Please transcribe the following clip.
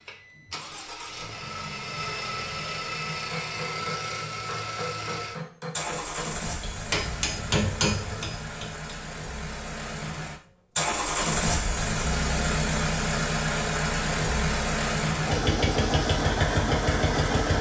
(no speech)